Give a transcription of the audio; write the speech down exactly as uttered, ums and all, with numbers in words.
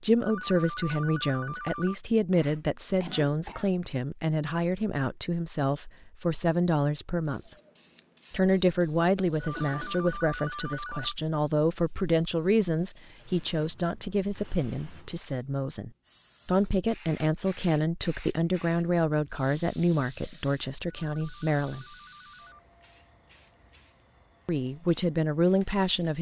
Jim owed service to Henry Jones. At least he admitted that said Jones claimed him and had hired him out to himself for seven dollars per month. Turner differed widely with his master with reference to this question, although for prudential reasons he chose not to give his opinion to said Mosen. Don Pickett and Ansel Cannon took the Underground Railroad cars at Newmarket, Dorchester County, Maryland, which had been a ruling passion of